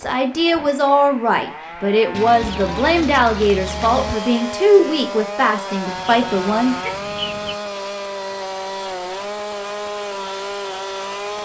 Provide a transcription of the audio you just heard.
idea was alright, but it was the blamed alligator's fault for being too weak with fasting to fight the one.